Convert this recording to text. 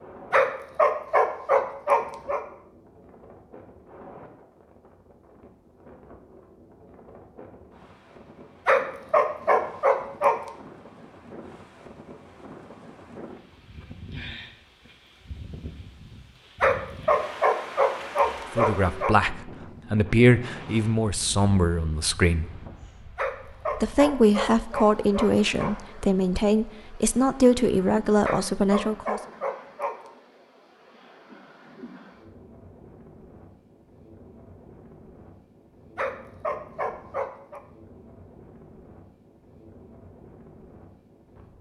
Photographed black and appeared even more somber on the screen. The thing we have called intuition, they maintain, is not due to irregular or supernatural causes.